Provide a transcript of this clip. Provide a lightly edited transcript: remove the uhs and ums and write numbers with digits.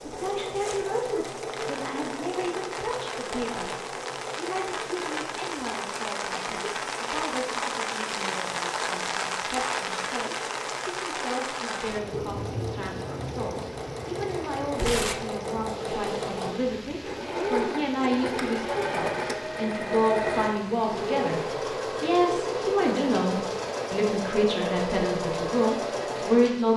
Why should there be roses? Because I have never even touched the paper. You guys excuse me if anyone outside my place. If I was to put these mirrors on this dog is bearing the cost of time for our souls. Even in my old days, when I was wrong to try to come and visit me, when he and I used to be sweethearts and to go over climbing walls together. Yes, you might do know. The little creature had petals at the door. Were it not